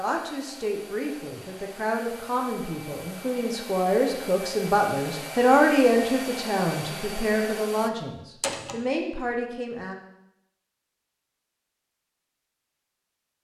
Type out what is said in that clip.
I ought to state briefly that the crowd of common people, including squires, cooks, and butlers, had already entered the town to prepare for the lodgings. The main party came after.